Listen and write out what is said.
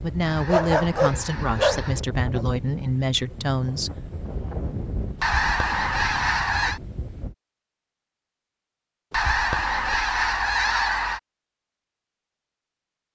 But now we live in a constant rush, said Mr. van der Luyden in measured tones.